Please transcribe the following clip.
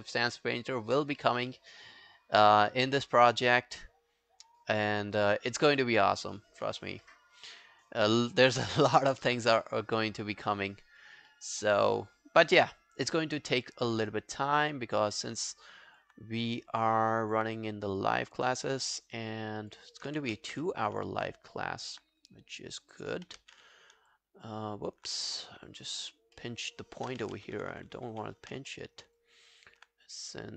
Sans Painter will be coming in this project, and it's going to be awesome, trust me. There's a lot of things are going to be coming, so but yeah, it's going to take a little bit time because since we are running in the live classes, and it's going to be a 2-hour live class, which is good. Whoops, I just pinched the point over here. I don't want to pinch it since